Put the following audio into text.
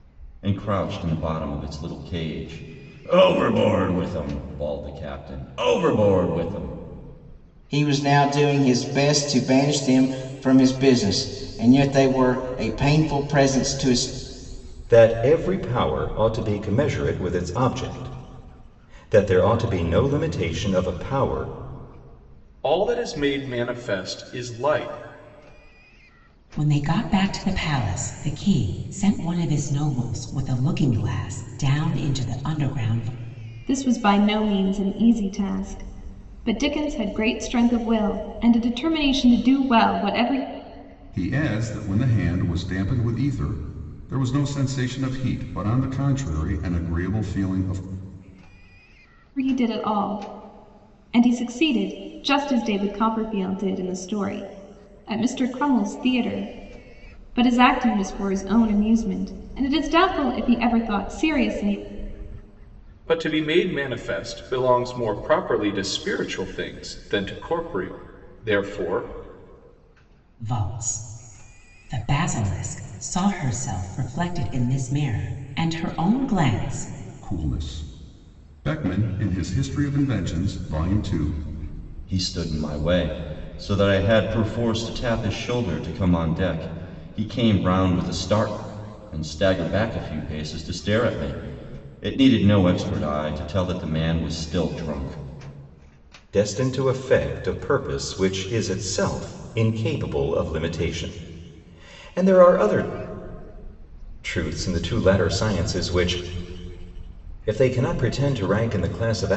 and crouched in the bottom of its little cage. "Overboard with him," bawled the captain. "Overboard with him." He was now doing his best to banish them from his business, and yet they were a painful presence to his... That every power ought to be commensurate with its object. That there ought to be no limitation of a power. All that is made manifest is light. When they got back to the palace, the king sent one of his nobles with a looking glass down into the underground. This was by no means an easy task, but Dickens had great strength of will and a determination to do well whatever. He adds that when the hand was dampened with ether, there was no sensation of heat, but on the contrary, an agreeable feeling of... He did it all, and he succeeded just as David Copperfield did in the story, at Mr. Crummell's theatre. But his acting was for his own amusement, and it is doubtful if he ever thought seriously. But to be made manifest belongs more properly to spiritual things than to corporeal. Therefore, Valse. The basilisk saw herself reflected in this mirror, and her own glance. Coolness. Beckman, in his History of Inventions, Volume 2. He stood in my way, so that I had perforce to tap his shoulder to come on deck. He came round with a start, and staggered back a few paces to stare at me. It needed no expert eye to tell that the man was still drunk. Destined to effect a purpose which is itself incapable of limitation. And there are other truths in the two latter sciences which, if they cannot pretend to rank in the class of